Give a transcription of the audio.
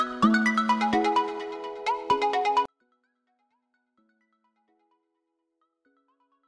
(no speech)